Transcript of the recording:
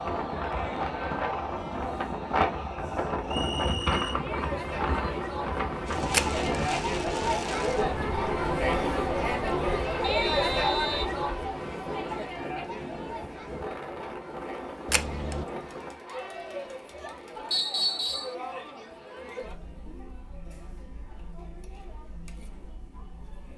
(no speech)